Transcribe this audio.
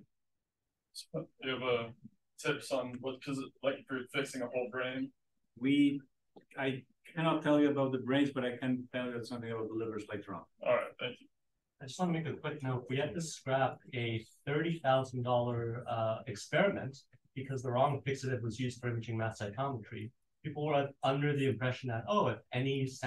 Do you have tips on what, because like if you're fixing a whole brain? I cannot tell you about the brains, but I can tell you something about the livers later on. All right, thank you. I just want to make a quick note. We had to scrap a $30,000 experiment because the wrong fixative was used for imaging mass cytometry. People were under the impression that, oh, if any